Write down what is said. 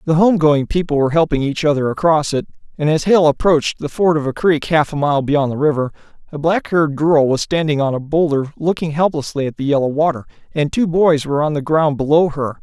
The homegoing people were helping each other across it, and as Hale approached the ford of a creek half a mile beyond the river, a black-haired girl was standing on a boulder looking helplessly at the yellow water, and 2 boys were on the ground below her.